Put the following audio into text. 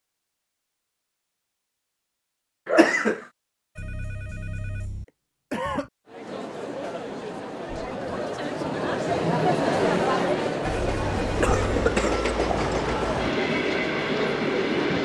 (no speech)